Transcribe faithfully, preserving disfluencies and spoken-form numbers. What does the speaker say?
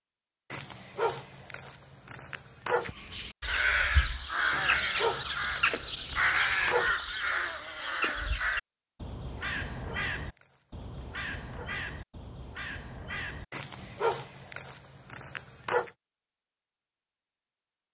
(no speech)